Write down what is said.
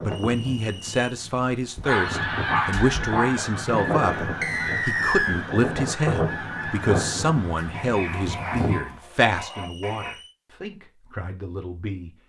But when he had satisfied his thirst and wished to raise himself up, he couldn't lift his head, because someone held his beard fast in the water. "Think," cried the little bee,